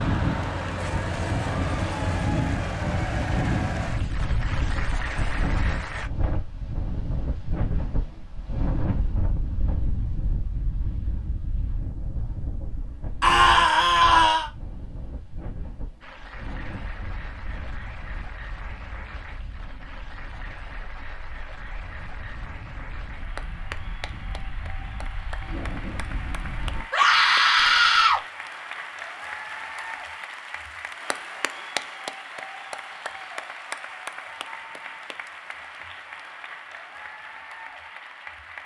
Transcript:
(no speech)